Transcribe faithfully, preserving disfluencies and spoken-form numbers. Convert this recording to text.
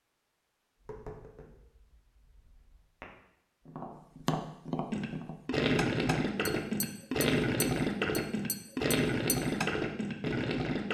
(no speech)